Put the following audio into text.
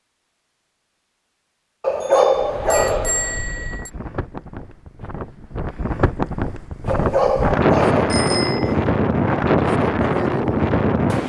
(no speech)